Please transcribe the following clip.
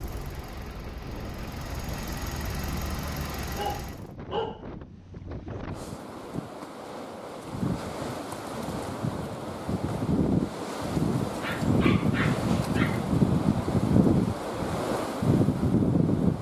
(no speech)